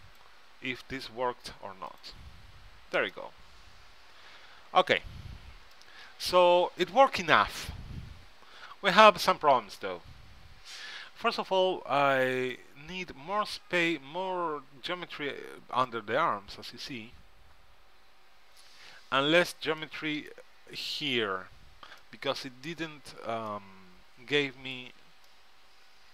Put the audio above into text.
if this worked or not. There you go. Okay, so it worked enough. We have some problems though. First of all, I need more space, more geometry under the arms, as you see, and less geometry here, because it didn't give me